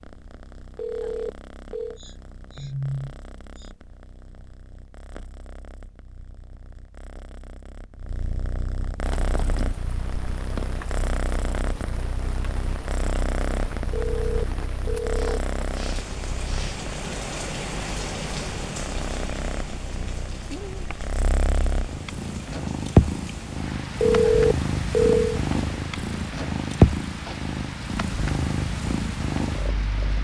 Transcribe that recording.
(no speech)